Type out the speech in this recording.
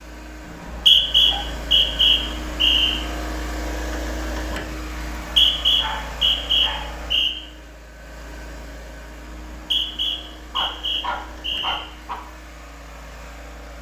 (no speech)